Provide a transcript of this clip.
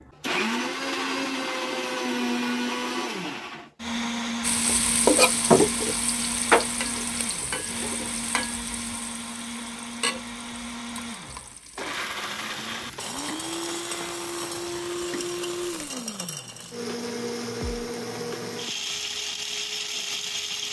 (no speech)